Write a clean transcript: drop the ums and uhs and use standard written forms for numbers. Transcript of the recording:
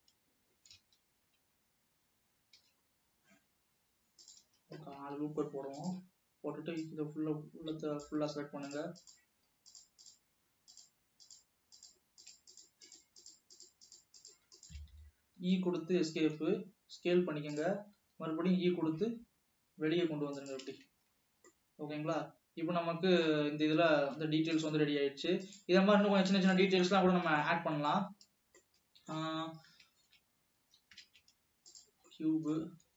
4 லூப்பர் போடுவோம். போட்டுட்டு இதை ஃபுல்லாக செலக்ட் பண்ணுங்க. இ கொடுத்து எஸ்கேப்பு ஸ்கேல் பண்ணிக்கோங்க. மறுபடியும் இ கொடுத்து வெளியே கொண்டு வந்துருங்க இப்படி. ஓகேங்களா? இப்போ நமக்கு இந்த இதில் இந்த டீட்டெயில்ஸ் வந்து ரெடி ஆயிடுச்சு. இதை மாதிரி இன்னும் கொஞ்சம் சின்ன டீட்டெயில்ஸ்லாம் கூட நம்ம ஆட் பண்ணலாம். கியூபு